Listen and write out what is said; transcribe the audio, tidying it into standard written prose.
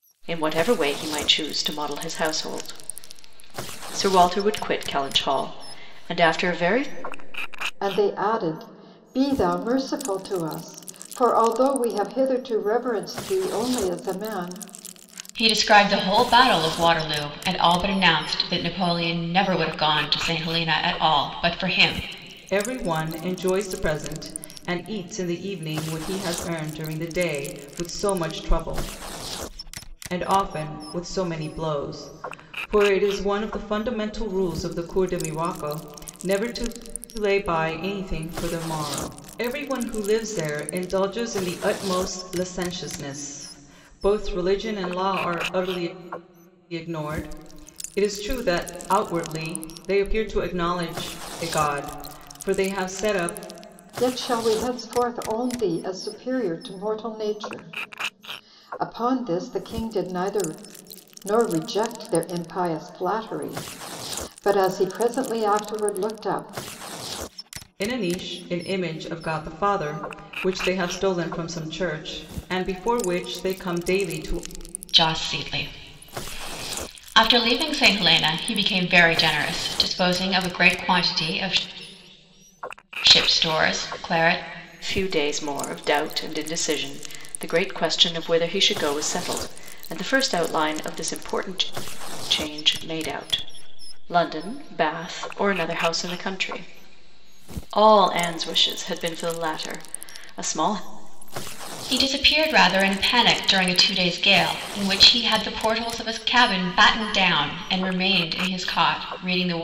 in whatever way he might choose to model his household. Sir Walter would quit Kellynch Hall, and after a very... And they added, Be thou merciful to us, for although we have hitherto reverenced thee only as a man... He described the whole battle of Waterloo, and all but announced that Napoleon never would have gone to St. Helena at all, but for him. Everyone enjoys the present, and eats in the evening what he has earned during the day with so much trouble, and often with so many blows. For it is one of the fundamental rules of the Cour des Miracles never to lay by anything for the morrow. Everyone who lives there indulges in the utmost licentiousness. Both religion and law are utterly ignored. It is true that outwardly they appear to acknowledge a God, for they have set up, Yet shall we henceforth own thee as superior to mortal nature. Upon this the king did neither nor reject their impious flattery, but as he presently afterward looked up, in a niche an image of God the Father, which they have stolen from some church, and before which they come daily to Jos Seedley. After leaving St. Helena, he became very generous, disposing of a great quantity of ship stores, claret. A few days more of doubt and indecision, the great question of whither he should go was settled, and the first outline of this important change made out. London, Bath, or another house in the country. All Anne's wishes had been for the latter. A small... He disappeared rather in a panic during a 2 days' gale, in which he had the portals of his cabin battened down and remained in his cot, reading the